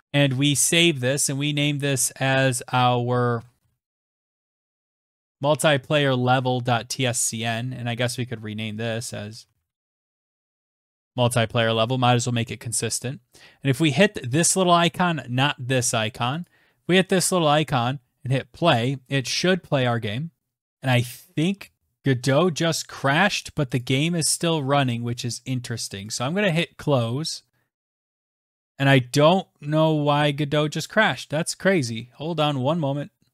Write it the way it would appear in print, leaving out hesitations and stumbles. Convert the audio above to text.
and we save this and we name this as our multiplayer level.tscn. And I guess we could rename this as multiplayer level. Might as well make it consistent. And if we hit this little icon, not this icon, if we hit this little icon and hit play, it should play our game. And I think Godot just crashed, but the game is still running, which is interesting. So I'm going to hit close. And I don't know why Godot just crashed. That's crazy. Hold on one moment.